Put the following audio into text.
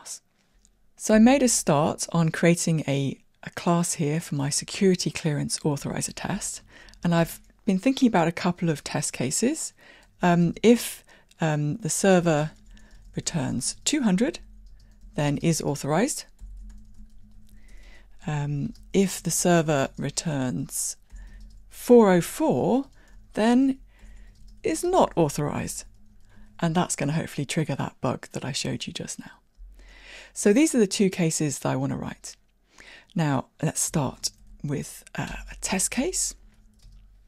class. So I made a start on creating a class here for my security clearance authorizer test, and I've been thinking about a couple of test cases. If the server returns 200, then is authorized. If the server returns 404, then is not authorized. And that's going to hopefully trigger that bug that I showed you just now. So these are the two cases that I want to write. Now let's start with a test case.